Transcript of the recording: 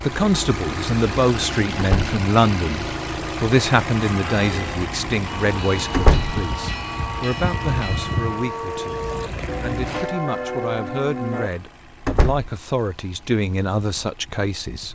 The constables and the Bow Street men from London, for this happened in the days of the extinct red waistcoated police, were about the house for a week or two, and did pretty much what I have heard and read of like authorities doing in other such cases.